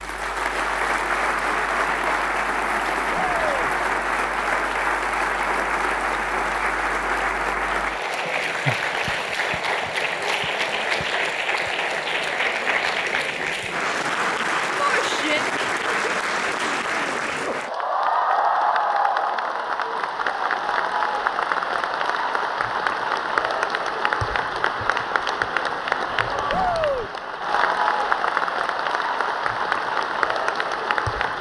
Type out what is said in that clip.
(no speech)